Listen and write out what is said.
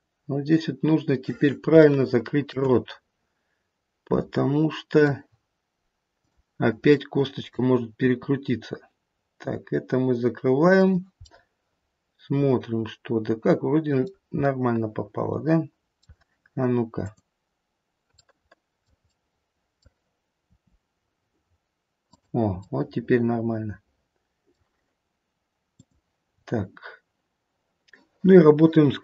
Но здесь вот нужно теперь правильно закрыть рот. Потому что опять косточка может перекрутиться. Так, это мы закрываем. Смотрим, что. Да как, вроде нормально попало, да? А ну-ка. О, вот теперь нормально. Так. Ну и работаем с